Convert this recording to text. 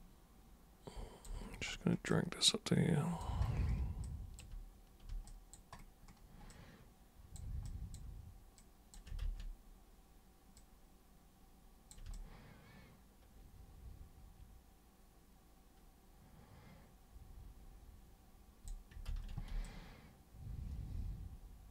Just going to drag this up to here.